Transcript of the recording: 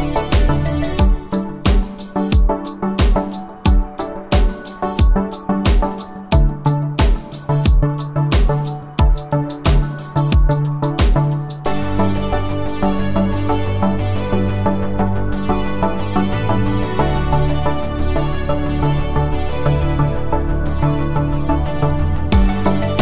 (no speech)